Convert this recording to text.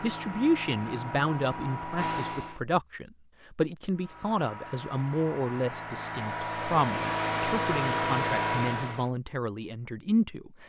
Distribution is bound up in practice with production, but it can be thought of as a more or less distinct problem, interpreting the contract men have voluntarily entered into,